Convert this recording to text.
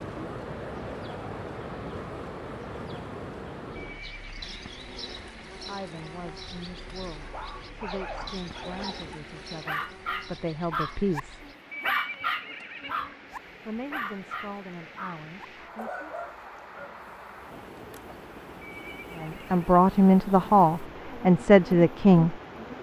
Ivan was in this world, so they exchanged glances with each other, but they held their peace. When they had been scalding an hour, and brought him into the hall, and said to the king,